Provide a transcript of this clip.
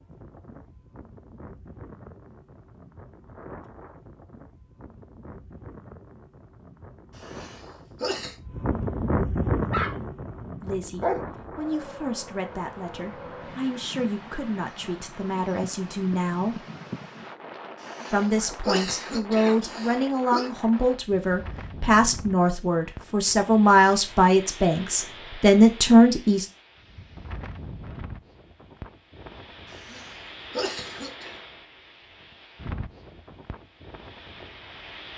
Lizzie, when you first read that letter, I am sure you could not treat the matter as you do now. From this point the road running along Humboldt River passed northward for several miles by its banks, then it turned east.